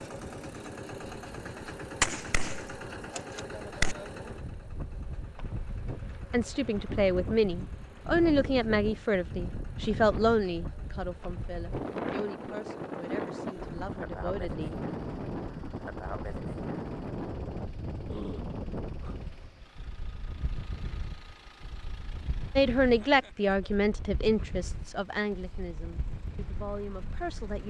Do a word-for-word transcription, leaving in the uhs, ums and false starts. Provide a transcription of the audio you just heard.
and stooping to play with Minnie, only looking at Maggie furtively. She felt lonely, cut off from Philip, the only person who had ever seemed to love her devotedly. Made her neglect the argumentative interests of Anglicanism, with the volume of Purcell that